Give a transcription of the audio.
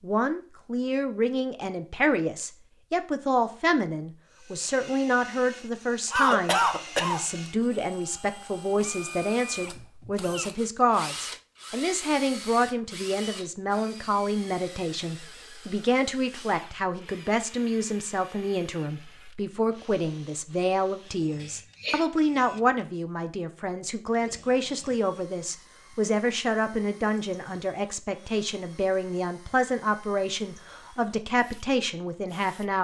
One, clear, ringing, and imperious, yet withal feminine, was certainly not heard for the first time, and the subdued and respectful voices that answered were those of his guards. And this having brought him to the end of his melancholy meditation, he began to reflect how he could best amuse himself in the interim, before quitting this vale of tears. Probably not one of you, my dear friends, who glanced graciously over this, was ever shut up in a dungeon under expectation of bearing the unpleasant operation of decapitation within half an hour.